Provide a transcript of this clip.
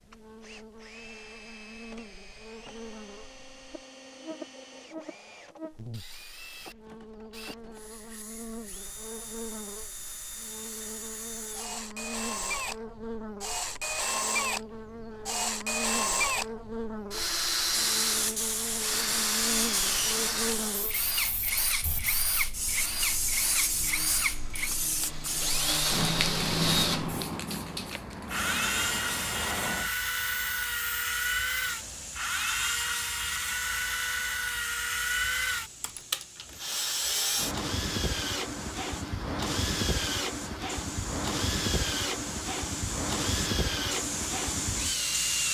(no speech)